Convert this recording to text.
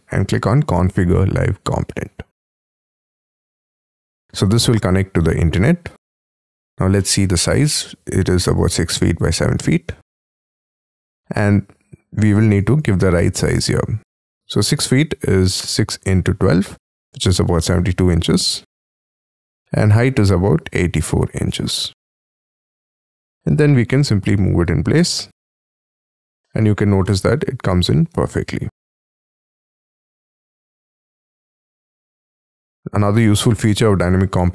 and click on Configure Live Component. So this will connect to the internet. Now let's see the size. It is about 6 feet by 7 feet. And we will need to give the right size here. So 6 feet is 6 into 12, which is about 72 inches. And height is about 84 inches. And then we can simply move it in place. And you can notice that it comes in perfectly. Another useful feature of Dynamic Component